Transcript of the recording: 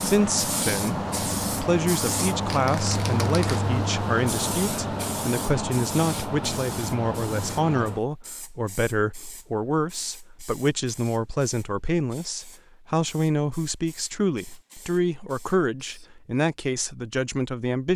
Since then, pleasures of each class and the life of each are in dispute, and the question is not which life is more or less honorable, or better or worse, but which is the more pleasant or painless, how shall we know who speaks truly? Victory or courage? In that case, the judgment of the ambitious